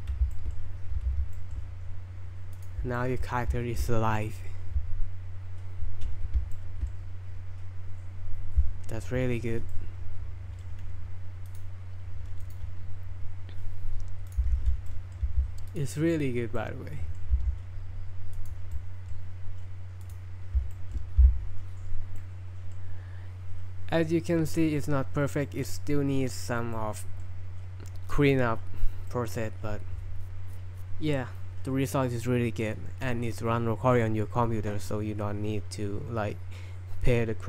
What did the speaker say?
Now your character is alive. That's really good. It's really good, by the way. As you can see, it's not perfect. It still needs some of cleanup process, but yeah, the result is really good, and it's run locally on your computer, so you don't need to like pay the